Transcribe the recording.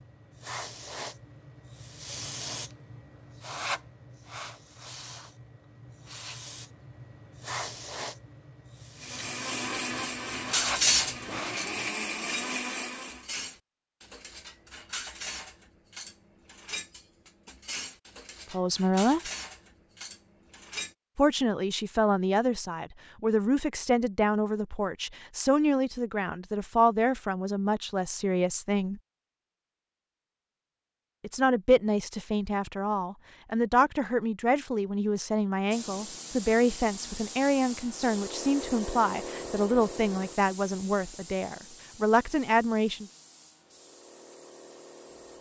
Pose, Marilla. Fortunately, she fell on the other side, where the roof extended down over the porch, so nearly to the ground that a fall therefrom was a much less serious thing. It's not a bit nice to faint after all, and the doctor hurt me dreadfully when he was setting my ankle, the Barry fence with an airy unconcern which seemed to imply that a little thing like that wasn't worth a dare. Reluctant admiration